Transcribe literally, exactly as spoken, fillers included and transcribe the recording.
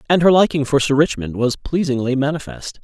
and her liking for Sir Richmond was pleasingly manifest.